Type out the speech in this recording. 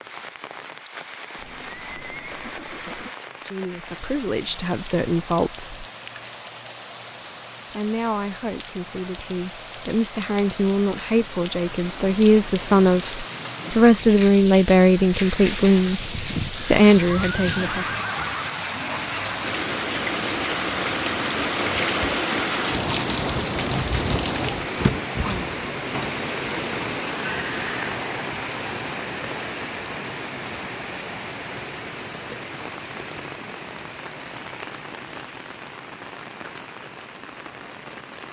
Genius are privileged to have certain faults. And now I hope, concluded he, that Mr. Harrington will not hate poor Jacob, though he is the son of... The rest of the room lay buried in complete gloom. Sir Andrew had taken the pocket.